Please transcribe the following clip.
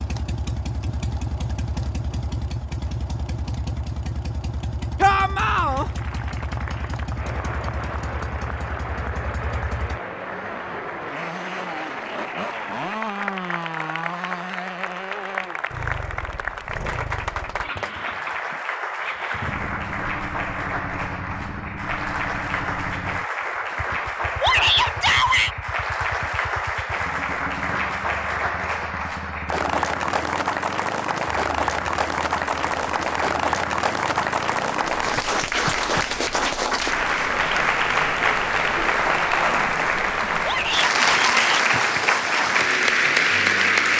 Come on!